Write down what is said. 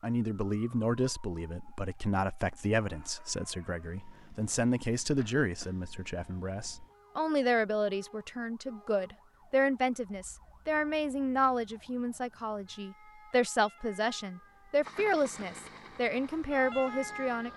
"I neither believe nor disbelieve it, but it cannot affect the evidence," said Sir Gregory. "Then send the case to the jury," said Mr. Chaffanbrass. Only their abilities were turned to good. Their inventiveness, their amazing knowledge of human psychology, their self-possession, their fearlessness, their incomparable histrionic